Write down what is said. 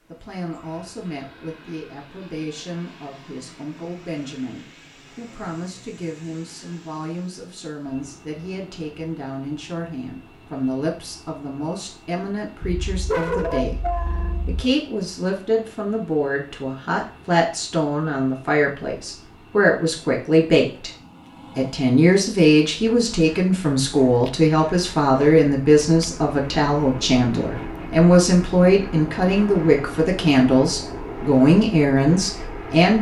The plan also met with the approbation of his uncle Benjamin, who promised to give him some volumes of sermons that he had taken down in shorthand from the lips of the most eminent preachers of the day. The cake was lifted from the board to a hot, flat stone on the fireplace, where it was quickly baked. At 10 years of age, he was taken from school to help his father in the business of a tallow chandler, and was employed in cutting the wick for the candles, going errands, and